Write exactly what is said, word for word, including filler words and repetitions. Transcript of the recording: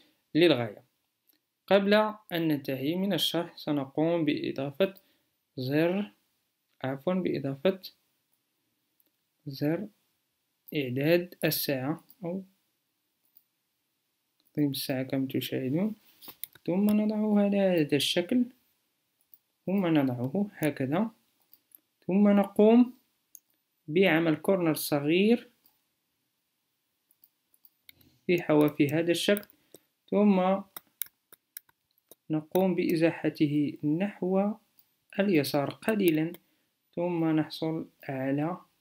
للغاية. قبل أن ننتهي من الشرح سنقوم بإضافة زر عفوا بإضافة زر إعداد الساعة أو تنظيم الساعة كما تشاهدون، ثم نضعه على هذا الشكل، ثم نضعه هكذا، ثم نقوم بعمل كورنر صغير في حواف هذا الشكل، ثم نقوم بإزاحته نحو اليسار قليلا، ثم نحصل على